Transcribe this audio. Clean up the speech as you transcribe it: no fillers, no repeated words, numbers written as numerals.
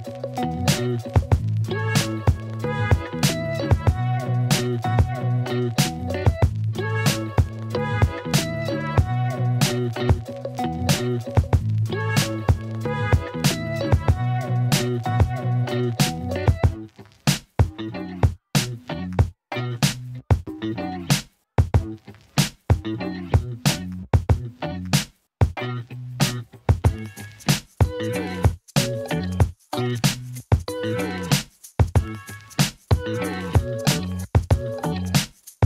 (no speech)